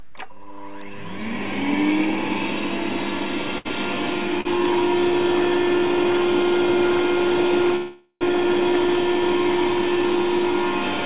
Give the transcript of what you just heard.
(no speech)